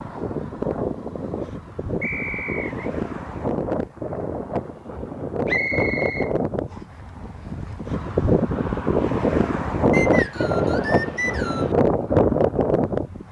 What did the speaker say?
(no speech)